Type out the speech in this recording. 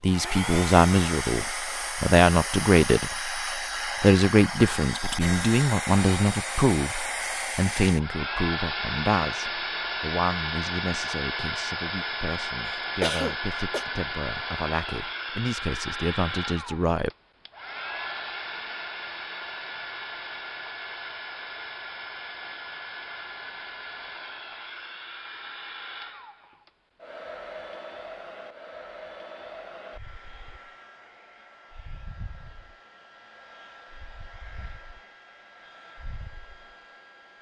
These peoples are miserable, but they are not degraded. There is a great difference between doing what one does not approve and failing to approve what one does. The one is the necessary case of a weak person, the other befits the temper of a lackey. In these cases, the advantage is derived.